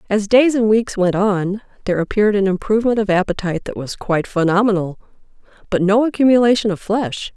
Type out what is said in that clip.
As days and weeks went on, there appeared an improvement of appetite that was quite phenomenal, but no accumulation of flesh.